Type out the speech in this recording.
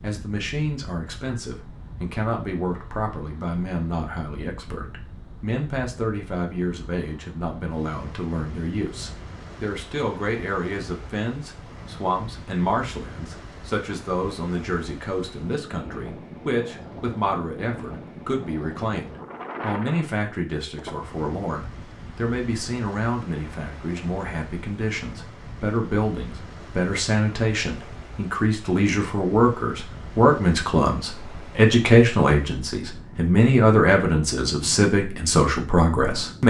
as the machines are expensive and cannot be worked properly by men not highly expert. Men past 35 years of age have not been allowed to learn their use. There are still great areas of fens, swamps, and marshlands, such as those on the Jersey coast in this country, which, with moderate effort, could be reclaimed. While many factory districts are forlorn, there may be seen around many factories more happy conditions, better buildings, better sanitation, increased leisure for workers, workmen's clubs, educational agencies, and many other evidences of civic and social progress.